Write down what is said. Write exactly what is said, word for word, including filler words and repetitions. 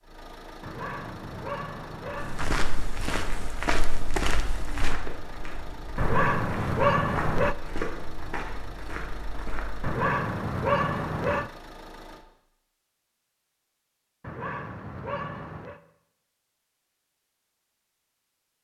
(no speech)